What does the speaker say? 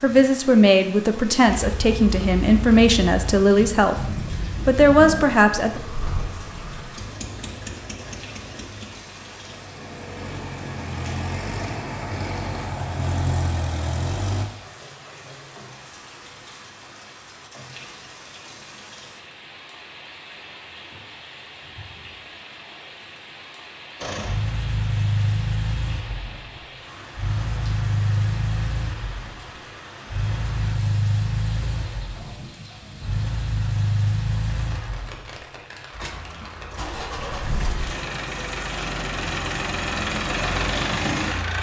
Her visits were made with the pretense of taking to him information as to Lily's health, but there was perhaps at